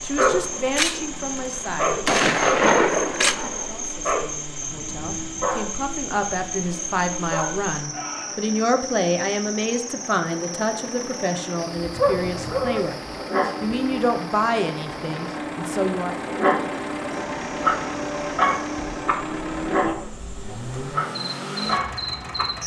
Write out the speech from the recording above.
She was just vanishing from my side. Came puffing up after his 5-mile run. But in your play, I am amazed to find the touch of the professional and experienced playwright. You mean you don't buy anything, and so you are...